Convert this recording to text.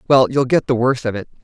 well, you'll get the worst of it.